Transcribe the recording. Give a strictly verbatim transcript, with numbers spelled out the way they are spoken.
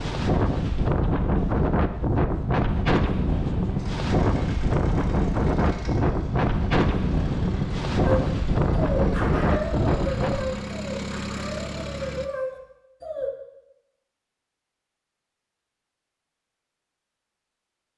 (no speech)